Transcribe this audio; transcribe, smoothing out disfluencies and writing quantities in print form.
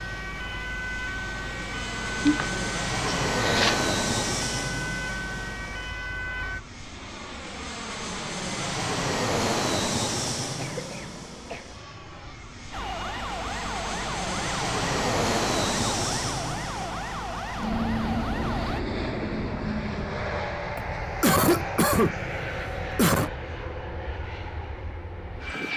(no speech)